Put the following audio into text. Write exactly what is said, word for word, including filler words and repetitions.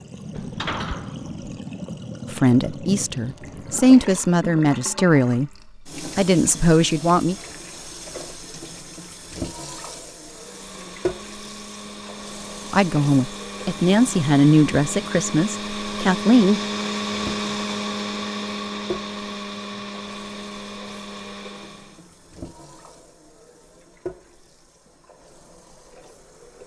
Friend at Easter, saying to his mother magisterially, "I didn't suppose you'd want me." I'd go home. If Nancy had a new dress at Christmas, Kathleen...